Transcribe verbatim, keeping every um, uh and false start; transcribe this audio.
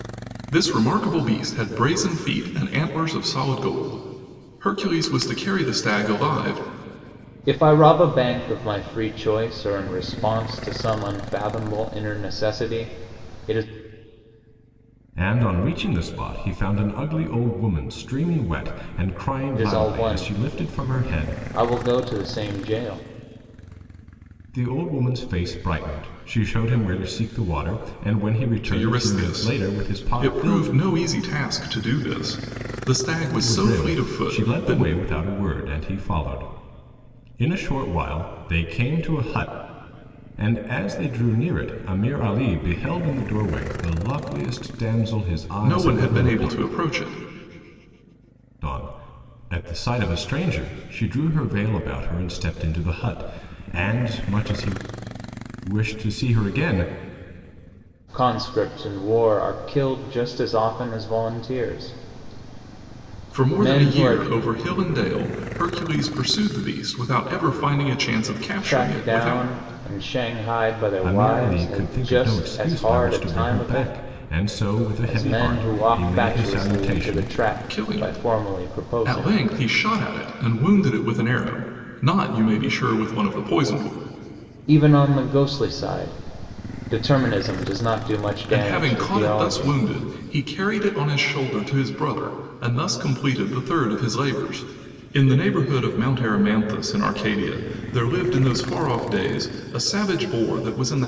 This remarkable beast had brazen feet and antlers of solid gold. Hercules was to carry the stag alive. If I rob a bank of my free choice or in response to some unfathomable inner necessity, it is... And on reaching the spot, he found an ugly old woman streaming wet and crying loudly as she lifted from her head, "I will go to the same jail." The old woman's face brightened. She showed him where to seek the water, and when he returned a few minutes later with his pot, it proved no easy task to do this. The stag was so fleet of foot. She led the way without a word, and he followed. In a short while, they came to a hut, and as they drew near it, Amir Ali beheld in the doorway the loveliest damsel his eyes... No one had been able to approach it. On. At the sight of a stranger, she drew her veil about her and stepped into the hut, and, much as he wished to see her again... Conscripts in war are killed just as often as volunteers. For more than a year, over hill and dale, Hercules pursued the beast without ever finding a chance of capturing it down and shanghaied by their wives, and just as hard a time of it and so, with a as men who walk bachelorly into the trap by formally proposing. At length he shot at it and wounded it with an arrow, not, you may be sure, with one of the poisoned. Even on the ghostly side, determinism does not do much damage. And having caught it thus wounded, he carried it on his shoulder to his brother, and thus completed the third of his labors. In the neighborhood of Mount Erymanthus in Arcadia, there lived in those far-off days a savage boar that was in the